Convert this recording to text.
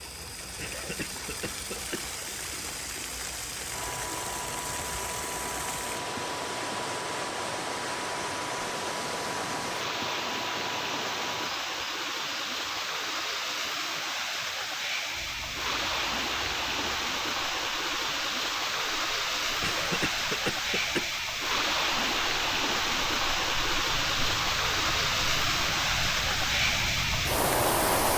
(no speech)